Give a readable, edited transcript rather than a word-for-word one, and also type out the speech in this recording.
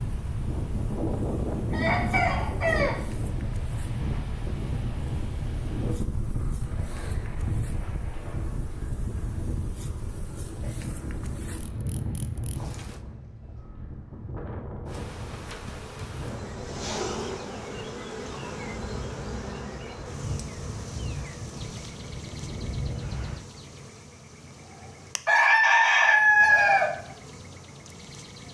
(no speech)